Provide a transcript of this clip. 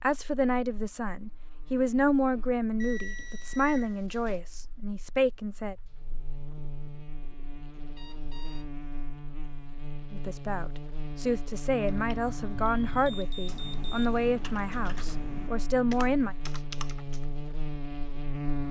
As for the Knight of the Sun, he was no more grim and moody, but smiling and joyous, and he spake and said, with this bout, sooth to say, it might else have gone hard with thee, on the way to my house, or still more in my